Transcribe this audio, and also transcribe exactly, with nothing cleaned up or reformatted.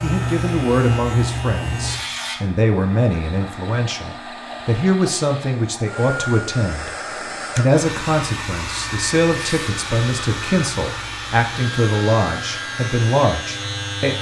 He had given the word among his friends, and they were many and influential, that here was something which they ought to attend, and as a consequence, the sale of tickets by Mister Kinsel, acting for the lodge, had been large.